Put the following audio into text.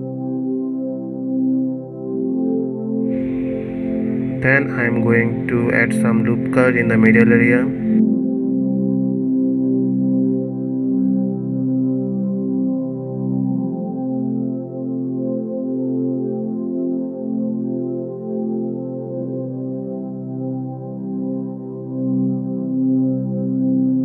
Then I am going to add some loop cut in the middle area.